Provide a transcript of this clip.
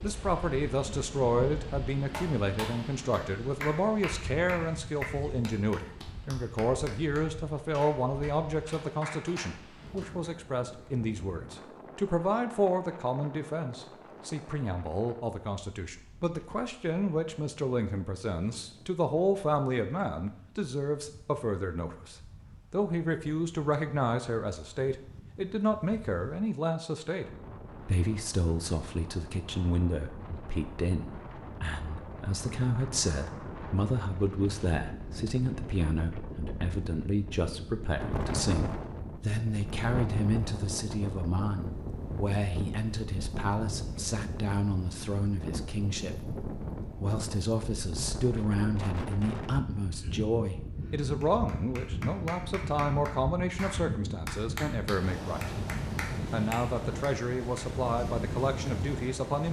This property, thus destroyed, had been accumulated and constructed with laborious care and skillful ingenuity during the course of years to fulfill one of the objects of the Constitution, which was expressed in these words: to provide for the common defense. See preamble of the Constitution. But the question which Mr. Lincoln presents to the whole family of man deserves a further notice. Though he refused to recognize her as a state, it did not make her any less a state. Davy stole softly to the kitchen window, peeped in, and, as the cow had said, Mother Hubbard was there, sitting at the piano and evidently just preparing to sing. Then they carried him into the city of Oman, where he entered his palace and sat down on the throne of his kingship, whilst his officers stood around him in the utmost joy. It is a wrong which no lapse of time or combination of circumstances can ever make right. And now that the treasury was supplied by the collection of duties upon